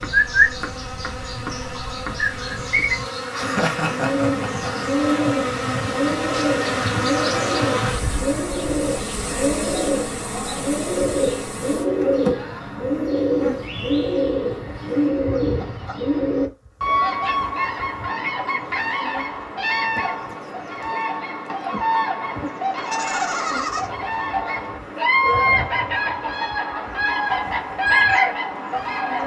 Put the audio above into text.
(no speech)